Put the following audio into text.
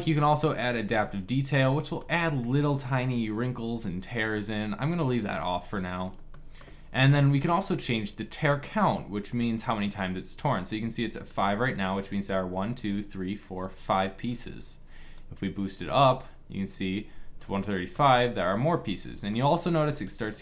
You can also add adaptive detail, which will add little tiny wrinkles and tears in. I'm going to leave that off for now. And then we can also change the tear count, which means how many times it's torn. So you can see it's at 5 right now, which means there are 1, 2, 3, 4, 5 pieces. If we boost it up, you can see to 135, there are more pieces. And you'll also notice it starts